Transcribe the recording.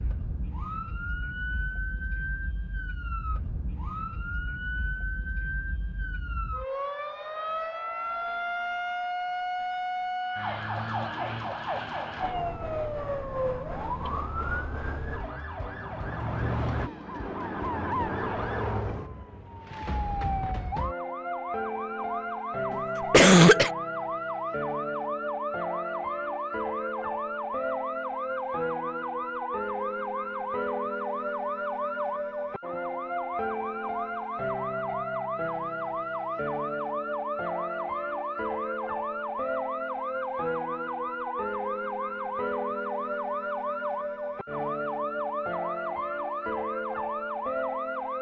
(no speech)